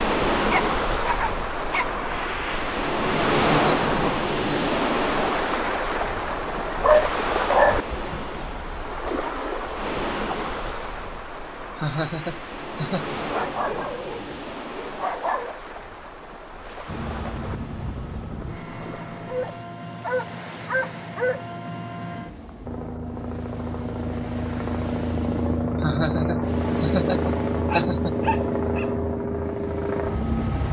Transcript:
(no speech)